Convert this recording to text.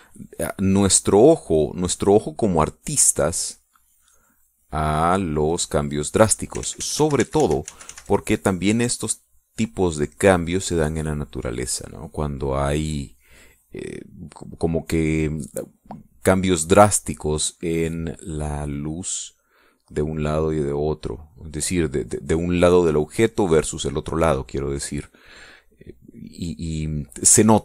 nuestro ojo como artistas a los cambios drásticos, sobre todo porque también estos tipos de cambios se dan en la naturaleza, ¿no? Cuando hay como que cambios drásticos en la luz de un lado y de otro, es decir, de un lado del objeto versus el otro lado, quiero decir, y se nota